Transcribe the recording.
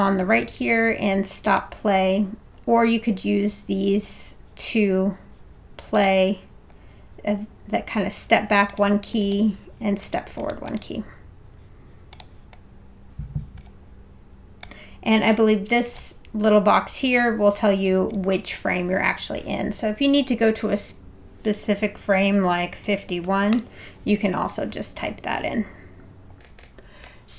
on the right here and stop play, or you could use these to play that kind of step back one key and step forward one key. And I believe this little box here will tell you which frame you're actually in. So if you need to go to a specific frame like 51, you can also just type that in.